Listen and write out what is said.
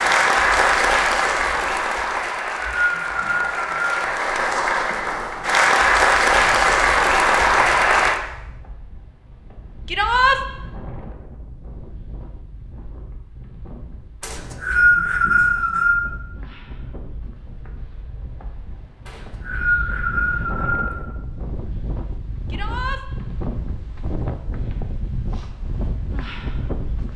(no speech)